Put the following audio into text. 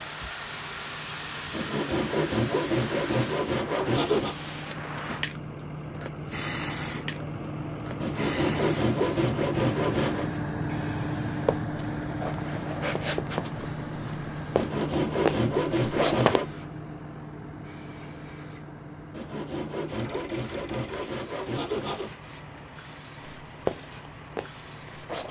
(no speech)